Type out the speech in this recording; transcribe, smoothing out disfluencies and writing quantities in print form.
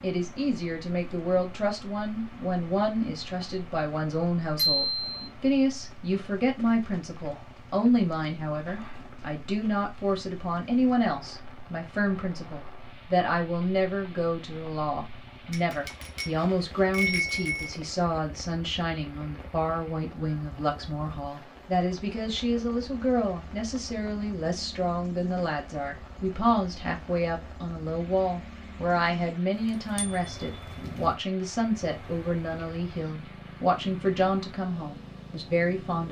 It is easier to make the world trust one when one is trusted by one's own household. Phineas, you forget my principle. Only mine, however. I do not force it upon anyone else. My firm principle, that I will never go to the law. Never. He almost ground his teeth as he saw the sun shining on the far white wing of Luxmore Hall. That is because she is a little girl, necessarily less strong than the lads are. We paused halfway up on a low wall, where I had many a time rested, watching the sunset over Nunneley Hill, watching for John to come home. Was very fond